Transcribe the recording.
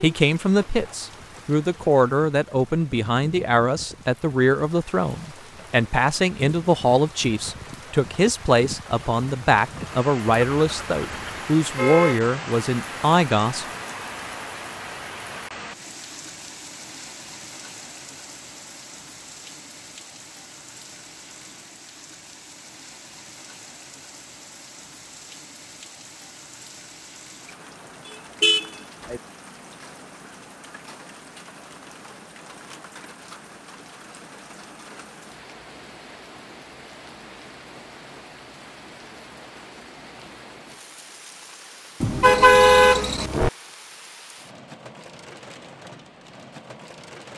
He came from the pits, through the corridor that opened behind the arras at the rear of the throne, and passing into the Hall of Chiefs, took his place upon the back of a riderless thoat, whose warrior was an Aigos.